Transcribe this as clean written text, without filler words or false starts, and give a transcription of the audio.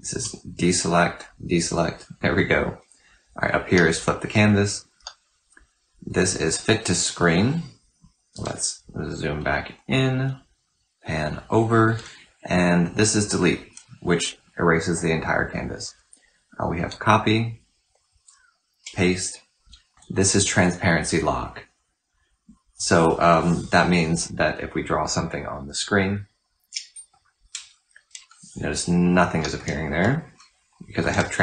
This is deselect, deselect. There we go. All right, up here is flip the canvas. This is fit to screen. Let's zoom back in, pan over, and this is delete, which erases the entire canvas. We have copy, paste. This is transparency lock. So that means that if we draw something on the screen, notice nothing is appearing there because I have